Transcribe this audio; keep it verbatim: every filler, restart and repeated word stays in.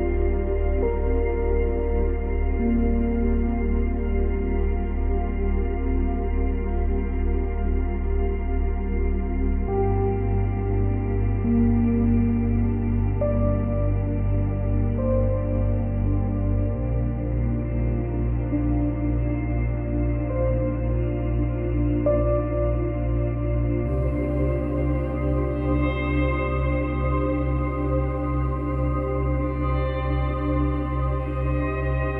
(no speech)